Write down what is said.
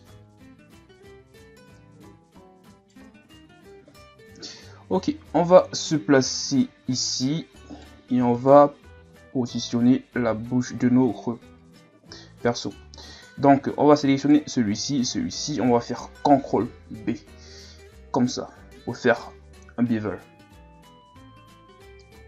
Ok, on va se placer ici et on va positionner la bouche de notre perso. Donc on va sélectionner celui-ci, on va faire CTRL B comme ça pour faire un bevel.